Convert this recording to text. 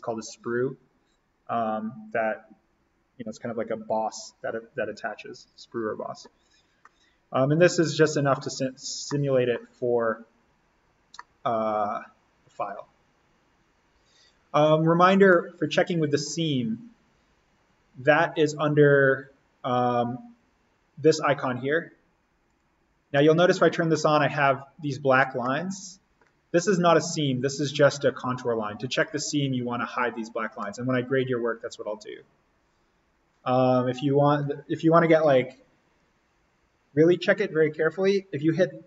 called a sprue that, it's kind of like a boss that attaches, sprue or boss. And this is just enough to simulate it for the file. Reminder for checking with the seam, that is under this icon here. Now you'll notice if I turn this on, I have these black lines. This is not a seam, this is just a contour line. To check the seam, you want to hide these black lines. And when I grade your work, that's what I'll do. If you want to get really check it very carefully, if you hit